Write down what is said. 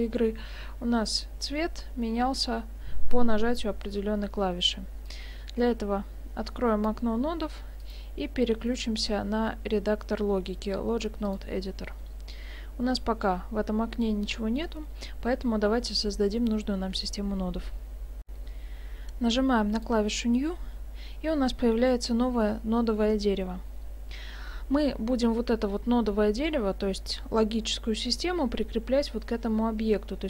игры у нас цвет менялся по нажатию определенной клавиши. Для этого откроем окно нодов и переключимся на редактор логики Logic Node Editor. У нас пока в этом окне ничего нету, поэтому давайте создадим нужную нам систему нодов. Нажимаем на клавишу New, и у нас появляется новое нодовое дерево. Мы будем вот это вот нодовое дерево, то есть логическую систему, прикреплять вот к этому объекту, то есть